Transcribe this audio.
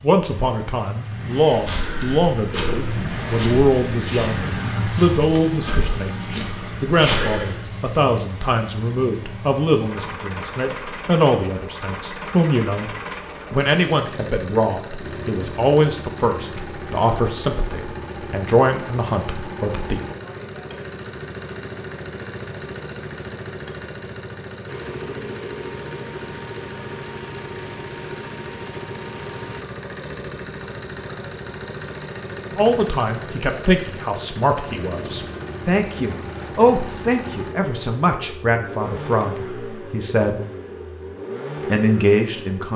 Once upon a time, long, long ago, when the world was young, lived old Mr. Snake, the grandfather, 1,000 times removed, of little Mr. Green Snake, and all the other snakes, whom you know. When anyone had been wronged, he was always the first to offer sympathy and join in the hunt for the thief. All the time, he kept thinking how smart he was. "Thank you. Oh, thank you ever so much, Grandfather Frog," he said, and engaged in